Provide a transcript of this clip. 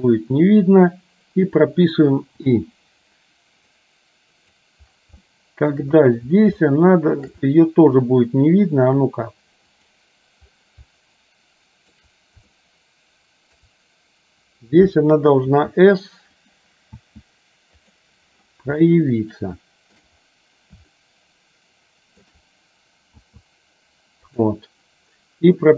будет не видно. И прописываем «и». Когда здесь надо, ее тоже будет не видно. А ну-ка. Здесь она должна S проявиться. Вот. И